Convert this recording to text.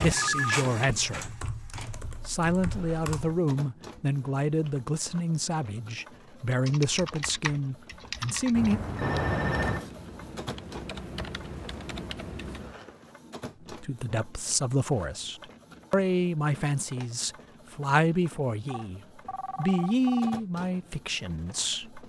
This is your answer." Silently out of the room then glided the glistening savage, bearing the serpent skin and seeming to the depths of the forest. "Pray, my fancies, fly before ye. Be ye my fictions."